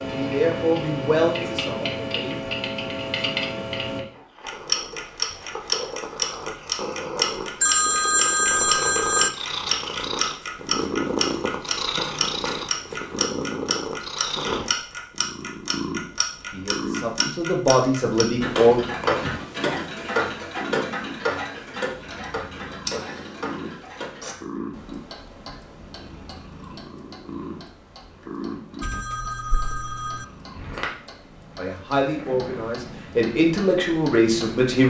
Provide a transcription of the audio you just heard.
and therefore we weld this off, okay? You get the substance of the bodies of living or by a highly organized and intellectual race of material